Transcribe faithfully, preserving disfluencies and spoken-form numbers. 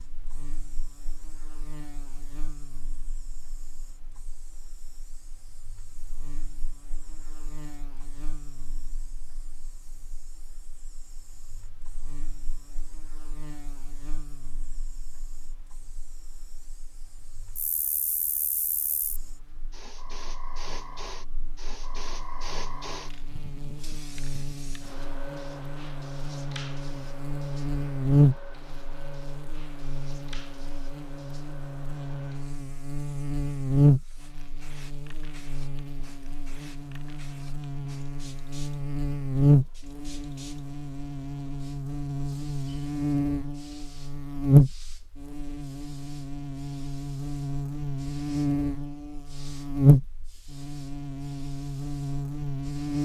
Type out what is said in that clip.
(no speech)